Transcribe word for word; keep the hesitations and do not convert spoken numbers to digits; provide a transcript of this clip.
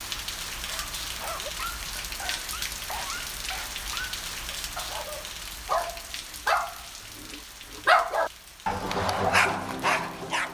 (no speech)